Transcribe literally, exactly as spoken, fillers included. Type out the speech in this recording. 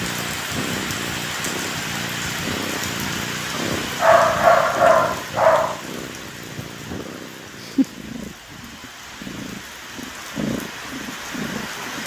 (no speech)